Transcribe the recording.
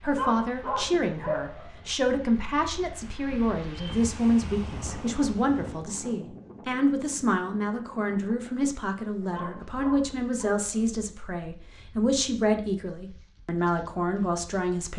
Her father, cheering her, showed a compassionate superiority to this woman's weakness, which was wonderful to see. And with a smile, Malicorne drew from his pocket a letter, upon which Mademoiselle seized as a prey, and which she read eagerly. And Malicorne, whilst drying his